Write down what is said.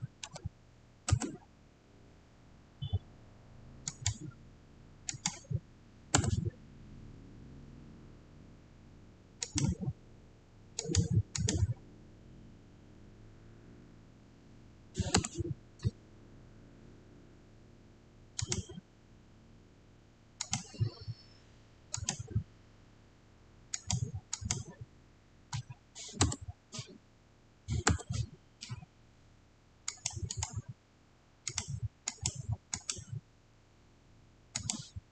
(no speech)